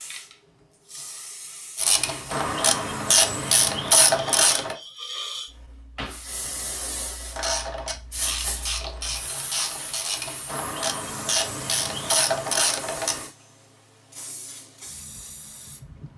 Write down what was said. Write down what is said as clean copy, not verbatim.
(no speech)